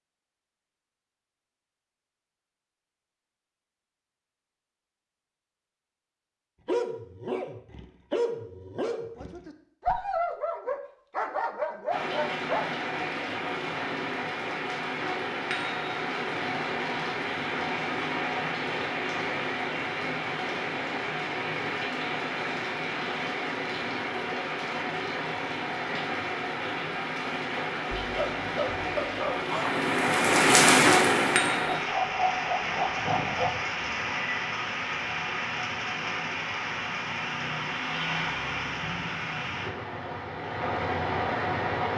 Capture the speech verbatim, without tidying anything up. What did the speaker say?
What, what the?